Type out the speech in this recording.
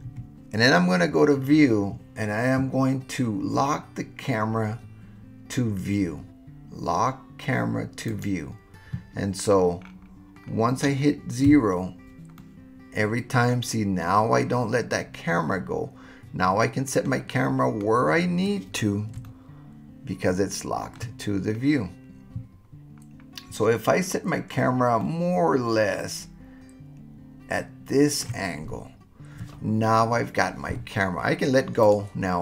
And then I'm going to go to view, and I am going to lock the camera to view. Lock camera to view. And so once I hit 0, every time, see, now I don't let that camera go. Now I can set my camera where I need to because it's locked to the view. So if I set my camera more or less at this angle, now I've got my camera. I can let go now.